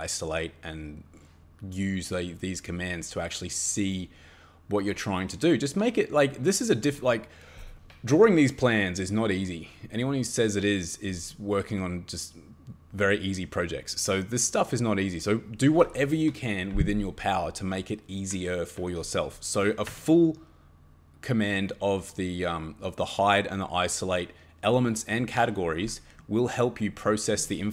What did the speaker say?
isolate and use these commands to actually see what you're trying to do. Just make it like, this is like drawing these plans is not easy. Anyone who says it is working on just very easy projects. So this stuff is not easy. So do whatever you can within your power to make it easier for yourself. So a full command of the hide and the isolate elements and categories will help you process the information